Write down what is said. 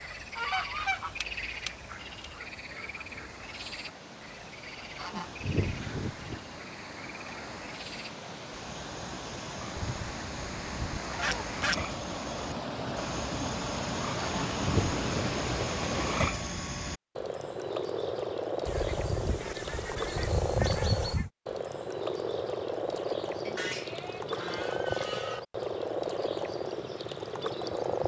(no speech)